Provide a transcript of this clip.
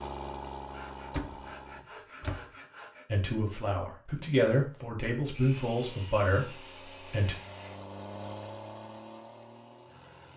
and 2 of flour. Cook together 4 tablespoonfuls of butter and